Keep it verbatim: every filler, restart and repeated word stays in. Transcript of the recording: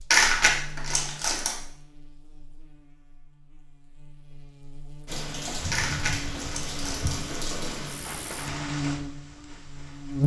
(no speech)